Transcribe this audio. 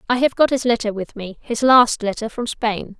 I have got his letter with me, his last letter from Spain.